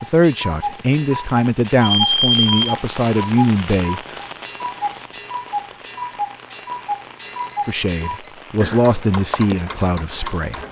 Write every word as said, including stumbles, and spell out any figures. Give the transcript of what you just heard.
The third shot, aimed this time at the downs forming the upper side of Union Bay for shade, was lost in the sea in a cloud of spray.